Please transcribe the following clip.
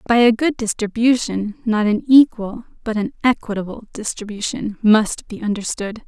By a good distribution, not an equal, but an equitable distribution must be understood.